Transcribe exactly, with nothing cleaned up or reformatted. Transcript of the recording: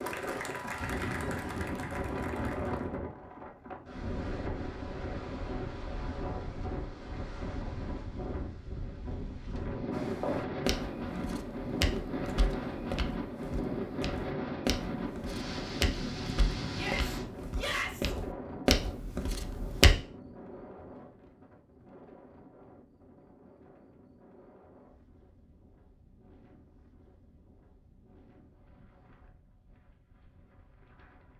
(no speech)